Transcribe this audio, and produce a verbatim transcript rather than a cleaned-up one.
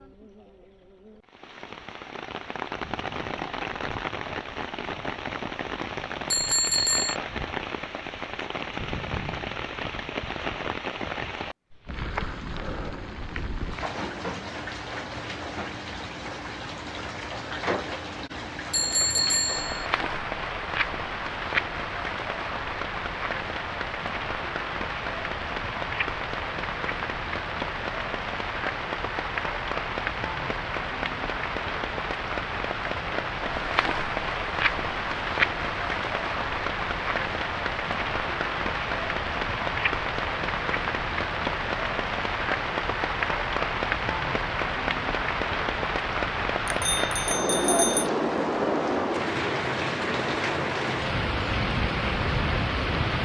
(no speech)